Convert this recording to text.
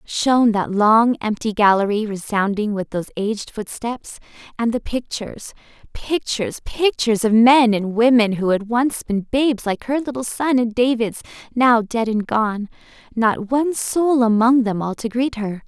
shown that long, empty gallery resounding with those aged footsteps, and the pictures of men and women who had once been babes like her little son and David's, now dead and gone, not one soul among them all to greet her.